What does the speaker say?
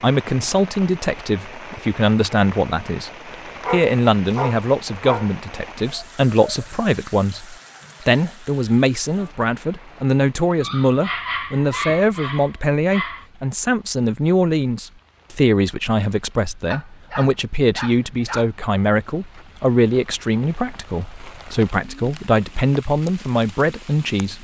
I'm a consulting detective, if you can understand what that is. Here in London we have lots of government detectives and lots of private ones. Then there was Mason of Bradford, and the notorious Muller, and Lefebvre of Montpellier, and Sampson of New Orleans. Theories which I have expressed there, and which appear to you to be so chimerical, are really extremely practical. So practical that I depend upon them for my bread and cheese.